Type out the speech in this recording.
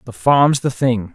The farm's the thing.